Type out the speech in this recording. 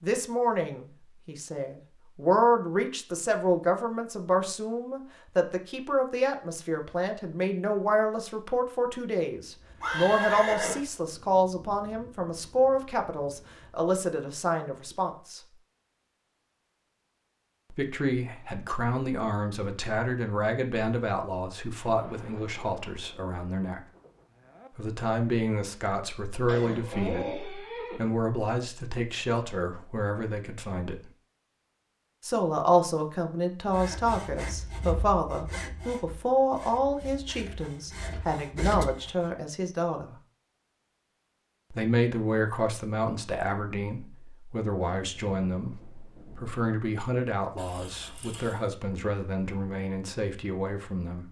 "This morning," he said, "word reached the several governments of Barsoom that the keeper of the atmosphere plant had made no wireless report for 2 days, nor had almost ceaseless calls upon him from a score of capitals elicited a sign of response." Victory had crowned the arms of a tattered and ragged band of outlaws who fought with English halters around their neck. For the time being, the Scots were thoroughly defeated and were obliged to take shelter wherever they could find it. Sola also accompanied Tars Tarkas, her father, who before all his chieftains had acknowledged her as his daughter. They made their way across the mountains to Aberdeen, where their wives joined them, preferring to be hunted outlaws with their husbands rather than to remain in safety away from them.